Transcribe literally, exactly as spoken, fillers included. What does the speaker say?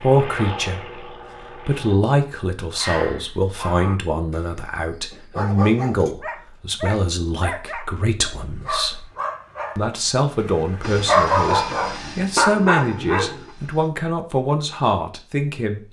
poor creature, but like little souls will find one another out and mingle, as well as like great ones. That self-adorned person of his yet so manages that one cannot for one's heart think him